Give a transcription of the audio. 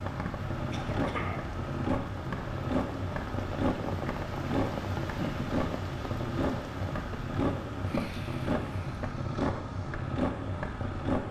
(no speech)